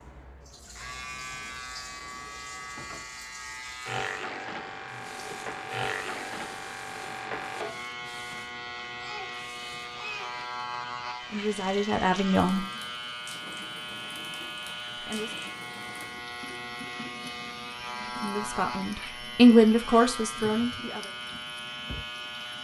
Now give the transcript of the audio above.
and resided at Avignon. And with Scotland. England, of course, was thrown into the other.